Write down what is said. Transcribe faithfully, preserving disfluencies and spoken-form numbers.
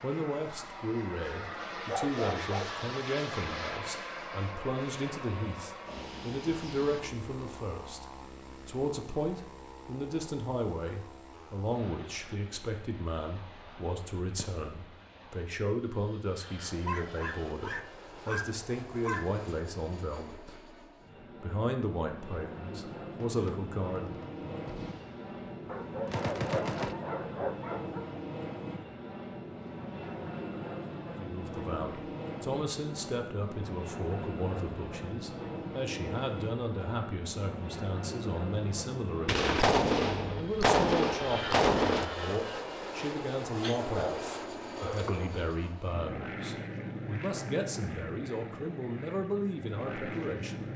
When the wax grew red, the two relatives came again from the house and plunged into the heath in a different direction from the first, towards a point in the distant highway along which the expected man was to return. They showed upon the dusky scene that they bordered as distinctly as white lace on velvet. Behind the white pavement was a little garden. The valley. Thomasin stepped up into a fork of one of the bushes, as she had done under happier circumstances on many similar occasions, and with a small chop she began to lop off the heavily buried boughs. "We must get some berries, or Crib will never believe in our preparation,"